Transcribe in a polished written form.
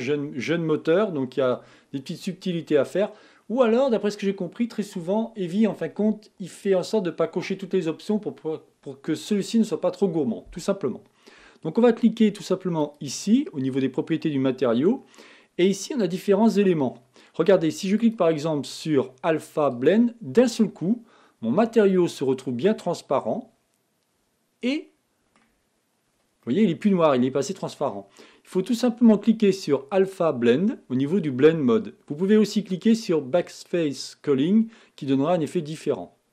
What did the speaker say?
jeune moteur, donc il y a des petites subtilités à faire. Ou alors, d'après ce que j'ai compris, très souvent, Heavy, en fin de compte, il fait en sorte de ne pas cocher toutes les options pour que celui-ci ne soit pas trop gourmand, tout simplement. Donc on va cliquer tout simplement ici, au niveau des propriétés du matériau, et ici on a différents éléments. Regardez, si je clique par exemple sur Alpha Blend, d'un seul coup, mon matériau se retrouve bien transparent, et vous voyez, il n'est plus noir, il est passé transparent. Il faut tout simplement cliquer sur Alpha Blend au niveau du Blend Mode. Vous pouvez aussi cliquer sur Backspace Culling qui donnera un effet différent.